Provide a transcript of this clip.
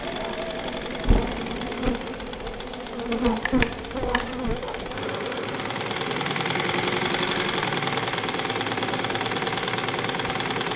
(no speech)